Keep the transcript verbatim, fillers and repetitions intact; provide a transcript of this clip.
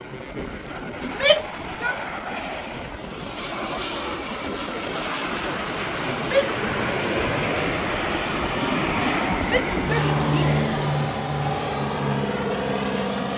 Mister Mister Mister Venus.